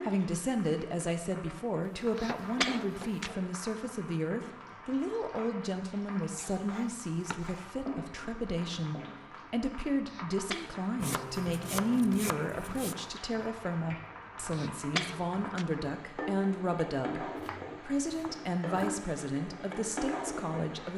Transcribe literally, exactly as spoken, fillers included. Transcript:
Having descended, as I said before, to about one hundred feet from the surface of the earth, the little old gentleman was suddenly seized with a fit of trepidation, and appeared disinclined to make any nearer approach to terra firma. Excellencies von Underduck and Rub-a-Dub, President and Vice President of the States College of